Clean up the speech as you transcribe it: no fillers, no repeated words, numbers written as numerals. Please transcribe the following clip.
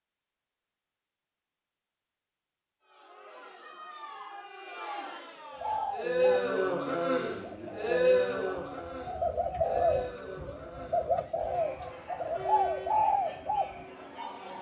(no speech)